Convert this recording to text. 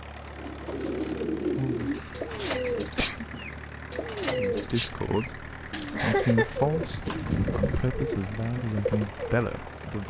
Use Discord and sing false on purpose as loud as I can bellow.